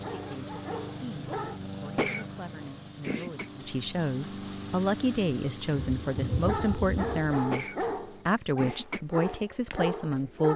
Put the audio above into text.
to the age of 15. For his cleverness and ability which he shows, a lucky day is chosen for this most important ceremony, after which the boy takes his place among full